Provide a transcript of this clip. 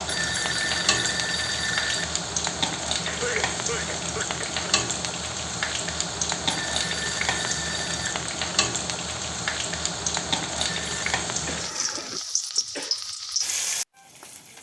(no speech)